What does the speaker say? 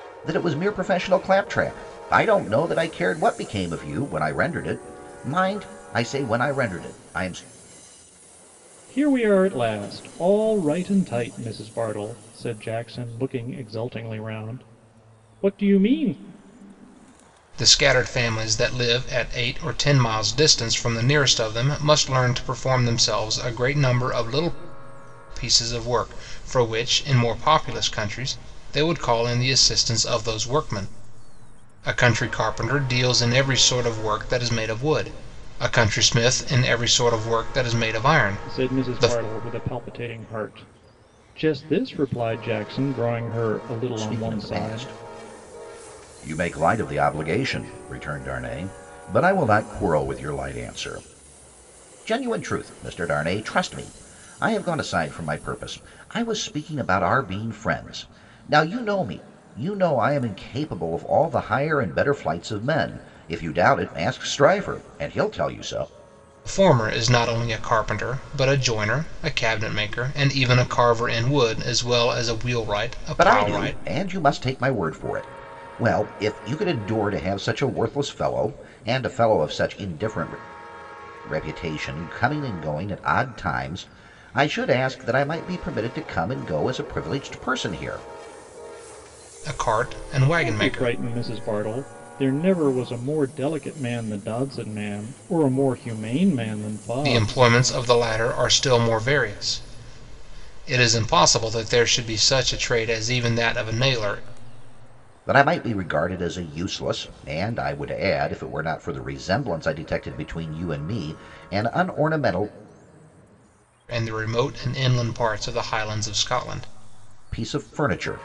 that it was mere professional claptrap. I don't know that I cared what became of you when I rendered it. Mind, I say when I rendered it. I am... Here we are at last, all right and tight, Mrs. Bartle, said Jackson, looking exultingly round. What do you mean? The scattered families that live at 8 or 10 miles distance from the nearest of them must learn to perform themselves a great number of little pieces of work, for which, in more populous countries, they would call in the assistance of those workmen. A country carpenter deals in every sort of work that is made of wood. A country smith in every sort of work that is made of iron, said Mrs. Bartle with a palpitating heart. Just this, replied Jackson, drawing her a little on one side. You make light of the obligation, returned Darnay, but I will not quarrel with your light answer. Genuine truth, Mr. Darnay, trust me. I have gone aside from my purpose. I was speaking about our being friends. Now you know me. You know I am incapable of all the higher and better flights of men. If you doubt it, ask Stryver, and he'll tell you so. The former is not only a carpenter, but a joiner, a cabinet maker, and even a carver in wood, as well as a wheelwright, a ploughwright. And you must take my word for it. Well, if you could endure to have such a worthless fellow, and a fellow of such indifferent reputation, coming and going at odd times, I should ask that I might be permitted to come and go as a privileged person here. A cart and wagon maker. Frightened Mrs. Bartle. There never was a more delicate man than Dodson, ma'am, or a more humane man than Fobbs. The employments of the latter are still more various. It is impossible that there should be such a trade as even that of a nailer. That I might be regarded as a useless, and I would add, if it were not for the resemblance I detected between you and me, an unornamental and the remote and inland parts of the Highlands of Scotland. Piece of furniture